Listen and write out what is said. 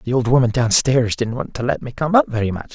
The old woman downstairs didn't want to let me come up very much.